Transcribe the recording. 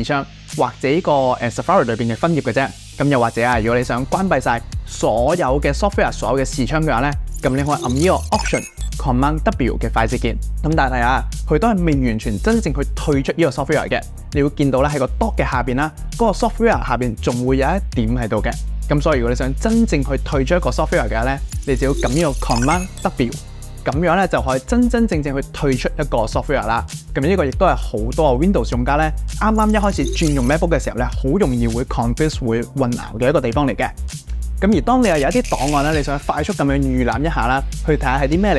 窗，或者呢個Safari 裏邊嘅分頁嘅啫。咁又或者啊，如果你想關閉晒所有嘅 software、所有嘅視窗嘅話咧，咁你可以按呢個 Option Command W 嘅快捷鍵。咁但係啊，佢都係未完全真正去退出呢個 software 嘅。你會見到咧喺個 Dock 嘅下邊啦，嗰個 software 下邊仲會有一點喺度嘅。咁所以如果你想真正去退出一個 software 嘅話咧，你就要撳呢個 Command W。咁樣咧就可以真正去退出一個 software 啦。咁呢個亦都係好多 Windows 用家咧，啱啱一開始轉用 MacBook 嘅時候咧，好容易會 confuse 會混淆嘅一個地方嚟嘅。咁而當你又有一啲檔案咧，你想快速咁樣預覽一下啦，去睇下係啲咩嚟